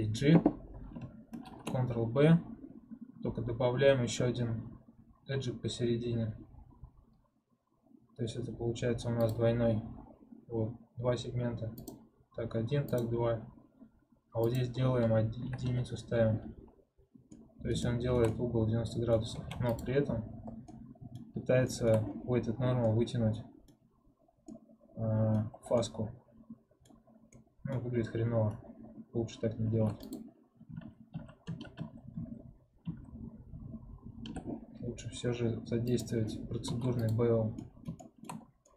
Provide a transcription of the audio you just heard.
G, Ctrl-B, только добавляем еще один эджик посередине. То есть это получается у нас двойной. Вот, два сегмента. Так, один, так, два. А вот здесь делаем единицу, ставим. То есть он делает угол 90 градусов, но при этом пытается weighted normal вытянуть фаску. Ну, выглядит хреново. Лучше так не делать. Лучше все же задействовать процедурный BL.